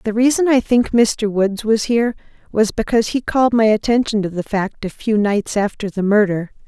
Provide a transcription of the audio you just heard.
The reason I think Mr. Woods was here was because he called my attention to the fact a few nights after the murder.